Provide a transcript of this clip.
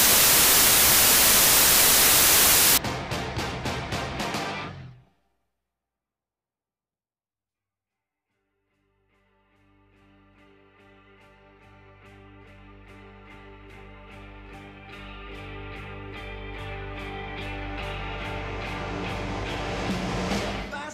(no speech)